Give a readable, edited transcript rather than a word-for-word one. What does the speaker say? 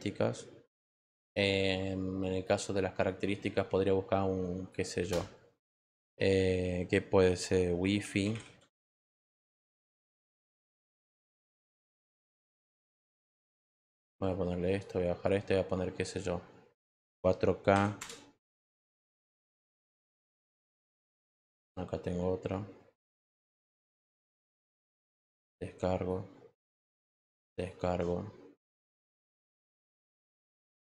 características. En el caso de las características podría buscar un, qué sé yo, que puede ser Wi-Fi. Voy a ponerle esto, voy a bajar este, voy a poner, qué sé yo, 4K. Acá tengo otra. Descargo. Descargo.